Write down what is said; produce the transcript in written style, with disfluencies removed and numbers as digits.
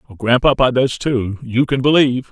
Well, Grandpapa does too. You can believe.